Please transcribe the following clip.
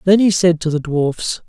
Then he said to the dwarfs,